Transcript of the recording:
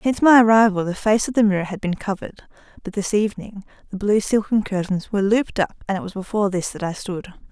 Since my arrival, the face of the mirror had been covered, but this evening the blue silken curtains were looped up, and it was before this that I stood.